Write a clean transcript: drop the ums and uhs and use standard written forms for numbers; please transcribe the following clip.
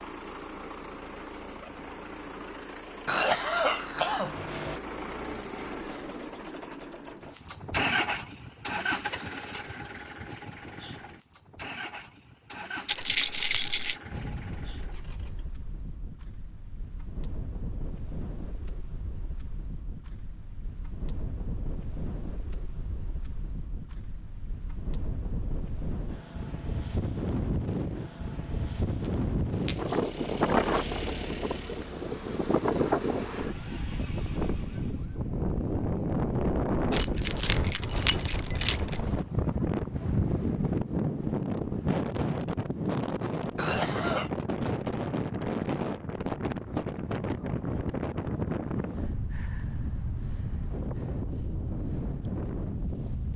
(no speech)